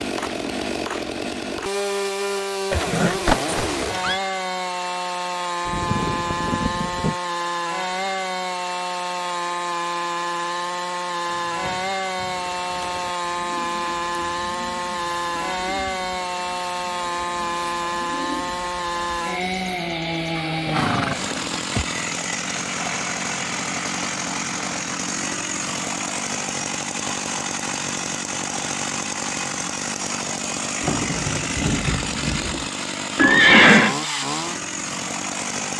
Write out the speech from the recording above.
(no speech)